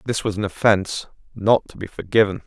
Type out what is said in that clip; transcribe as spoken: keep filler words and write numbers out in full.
This was an offence not to be forgiven.